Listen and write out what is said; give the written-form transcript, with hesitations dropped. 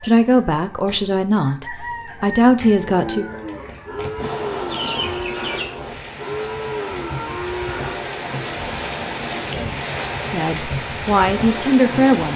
Should I go back or should I not? I doubt he has got to... Dead. Why, these tender fair ones.